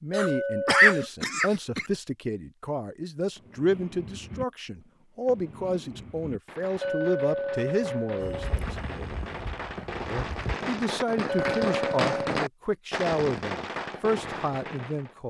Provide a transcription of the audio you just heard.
Many an innocent, unsophisticated car is thus driven to destruction, all because its owner fails to live up to his moral responsibility. He decided to finish off with a quick shower bath, first hot and then cold.